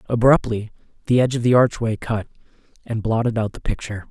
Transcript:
Abruptly, the edge of the archway cut and blotted out the picture.